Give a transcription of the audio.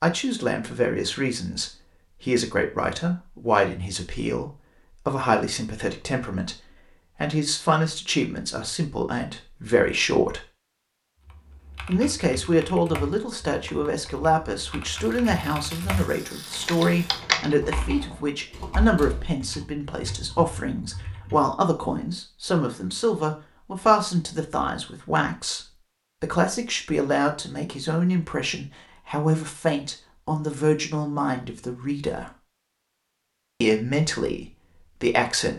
I choose Lamb for various reasons. He is a great writer, wide in his appeal, of a highly sympathetic temperament, and his finest achievements are simple and very short. In this case, we are told of a little statue of Aesculapius which stood in the house of the narrator of the story, and at the feet of which a number of pence had been placed as offerings, while other coins, some of them silver, were fastened to the thighs with wax. The classic should be allowed to make his own impression, however faint, on the virginal mind of the reader. Here, mentally, the accent